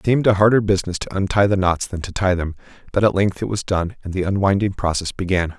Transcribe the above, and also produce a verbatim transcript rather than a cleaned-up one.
It seemed a harder business to untie the knots than to tie them, but at length it was done, and the unwinding process began.